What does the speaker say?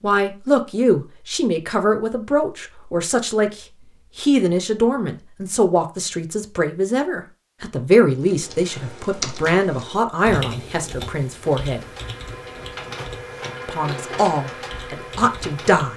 Why, look you, she may cover it with a brooch, or such like heathenish adornment, and so walk the streets as brave as ever. At the very least, they should have put the brand of a hot iron on Hester Prynne's forehead. Upon us all, and ought to die.